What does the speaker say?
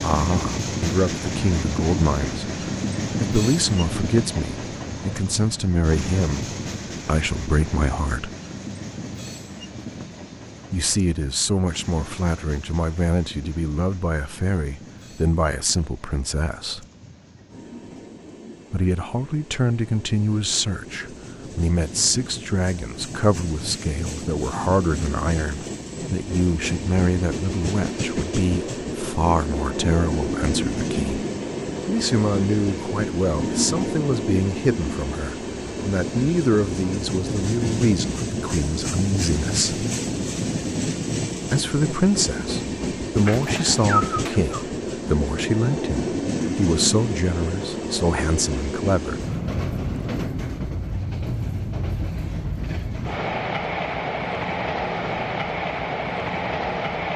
interrupted the king of the gold mines. If Bellissima forgets me and consents to marry him, I shall break my heart. You see, it is so much more flattering to my vanity to be loved by a fairy than by a simple princess. But he had hardly turned to continue his search when he met 6 dragons covered with scales that were harder than iron. That you should marry that little wretch would be far more terrible, answered the king. Bellissima knew quite well that something was being hidden from her, and that neither of these was the real reason for the queen's uneasiness. As for the princess, the more she saw of the king, the more she liked him. He was so generous, so handsome and clever.